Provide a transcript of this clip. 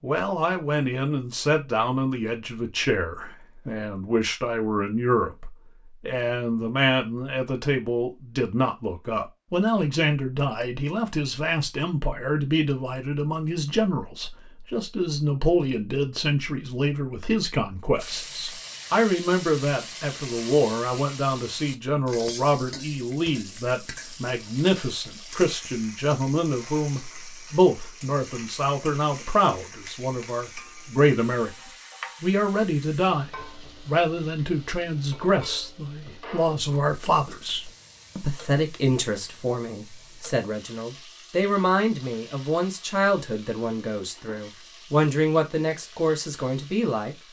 Well, I went in and sat down on the edge of a chair, and wished I were in Europe, and the man at the table did not look up. When Alexander died, he left his vast empire to be divided among his generals, just as Napoleon did centuries later with his conquests. I remember that after the war, I went down to see General Robert E. Lee, that magnificent Christian gentleman of whom both North and South are now proud as one of our great Americans. We are ready to die rather than to transgress the laws of our fathers. A pathetic interest forming, said Reginald. They remind me of one's childhood that one goes through, wondering what the next course is going to be like,